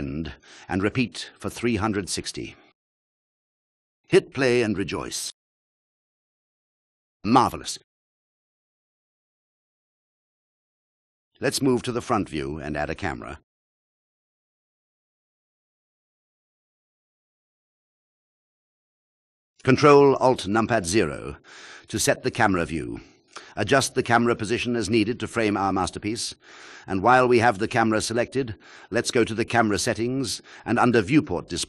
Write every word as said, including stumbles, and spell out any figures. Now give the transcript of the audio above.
and repeat for three hundred sixty. Hit play and rejoice. Marvelous. Let's move to the front view and add a camera. Control Alt Numpad zero to set the camera view. Adjust the camera position as needed to frame our masterpiece. And while we have the camera selected, let's go to the camera settings and under Viewport Display.